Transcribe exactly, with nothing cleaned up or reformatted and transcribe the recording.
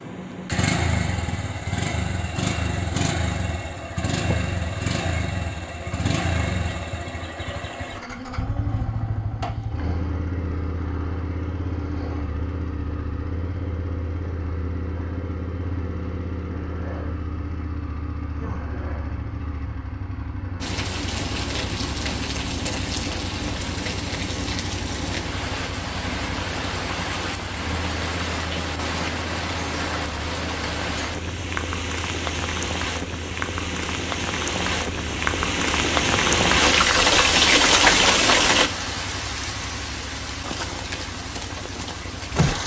(no speech)